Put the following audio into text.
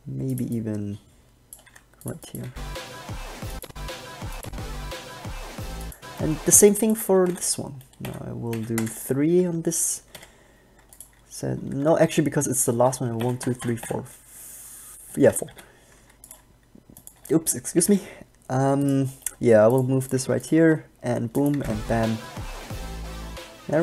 maybe even right here. And the same thing for this one. Now I will do 3 on this. So no, actually, because it's the last one, 1, 2, 3, 4. Yeah, 4. Oops, excuse me. Yeah, I will move this right here, and boom, and bam.